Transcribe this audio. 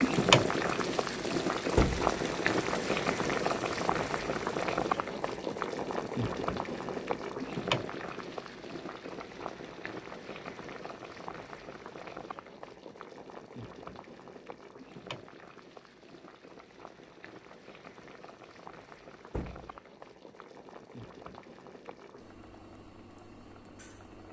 (no speech)